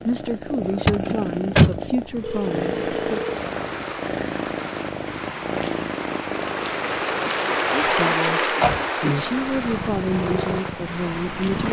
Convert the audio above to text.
Mr. Cooley showed signs of future problems. She heard her father mention it at home, and the